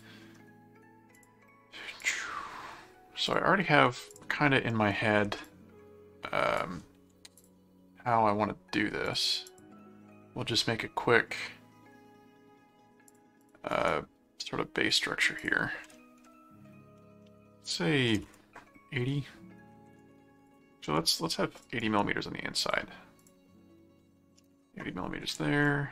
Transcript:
So I already have kind of in my head how I want to do this. We'll just make a quick sort of base structure here. Let's say 80. So let's have 80 millimeters on the inside. 80 millimeters there.